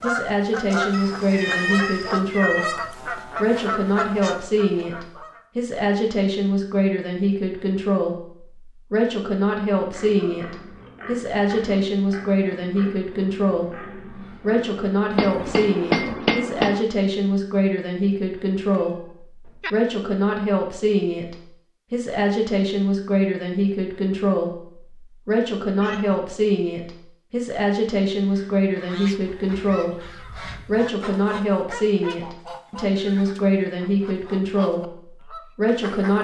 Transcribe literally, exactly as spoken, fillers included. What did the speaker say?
His agitation was greater than he could control. Rachel could not help seeing it. His agitation was greater than he could control. Rachel could not help seeing it. His agitation was greater than he could control. Rachel could not help seeing it. His agitation was greater than he could control. Rachel could not help seeing it. His agitation was greater than he could control. Rachel could not help seeing it. His agitation was greater than he could control. Rachel could not help seeing it. His agitation was greater than he could control. Rachel could not